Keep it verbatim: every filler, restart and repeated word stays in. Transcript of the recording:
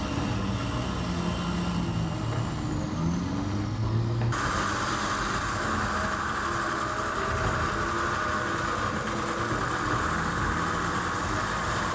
(no speech)